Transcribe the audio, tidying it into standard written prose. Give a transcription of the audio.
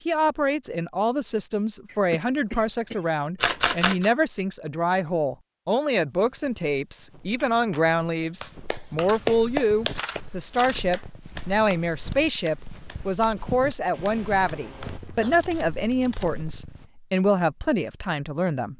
He operates in all the systems for 100 parsecs around, and he never sinks a dry hole. Only at books and tapes, even on ground leaves. More fool you. The Starship, now a mere spaceship, was on course at 1 gravity, but nothing of any importance, and we'll have plenty of time to learn them.